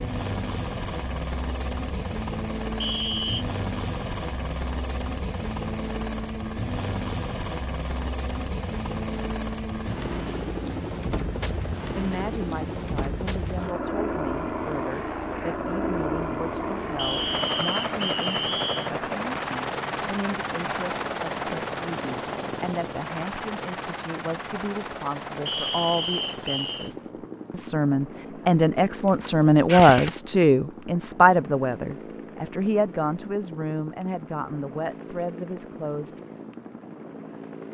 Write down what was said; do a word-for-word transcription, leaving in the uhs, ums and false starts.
Imagine my surprise when the general told me, further, that these meetings were to be held not in the interests of Hampton, but in the interests of Tuskegee, and that the Hampton Institute was to be responsible for all the expenses. Sermon, and an excellent sermon it was, too, in spite of the weather. After he had gone to his room and had gotten the wet threads of his clothes